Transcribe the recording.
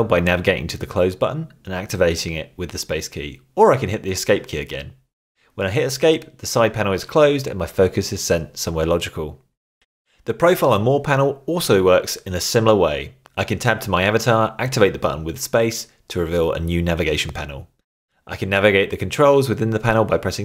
by navigating to the close button and activating it with the space key, or I can hit the escape key again. When I hit escape, the side panel is closed and my focus is sent somewhere logical. The Profile and More panel also works in a similar way. I can tab to my avatar, activate the button with space to reveal a new navigation panel. I can navigate the controls within the panel by pressing